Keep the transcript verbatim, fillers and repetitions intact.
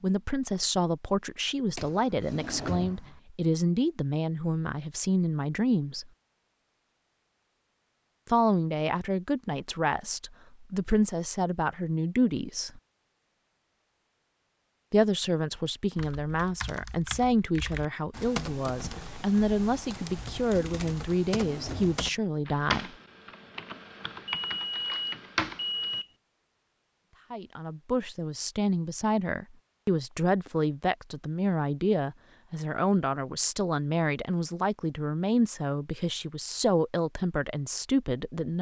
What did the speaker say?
When the Princess saw the portrait she was delighted, and exclaimed, "It is indeed the man whom I have seen in my dreams." The following day, after a good night's rest, the Princess set about her new duties. The other servants were speaking of their master, and saying to each other how ill he was, and that unless he could be cured within three days he would surely die. Height on a bush that was standing beside her. She was dreadfully vexed at the mere idea, as her own daughter was still unmarried, and was likely to remain so, because she was so ill-tempered and stupid that no